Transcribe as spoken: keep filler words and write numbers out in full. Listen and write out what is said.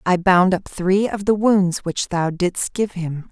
I bound up three of the wounds which thou didst give him.